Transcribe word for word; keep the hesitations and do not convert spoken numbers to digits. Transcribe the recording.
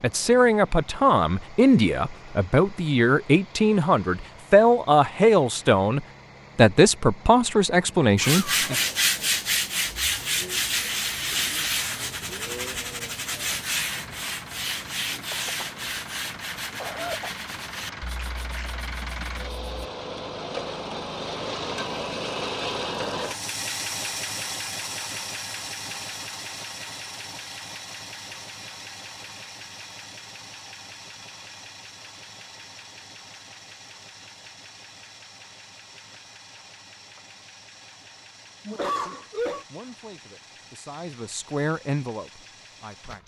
At Seringapatam, India, about the year eighteen hundred, fell a hailstone that this preposterous explanation one flake of it, the size of a square envelope. I practiced.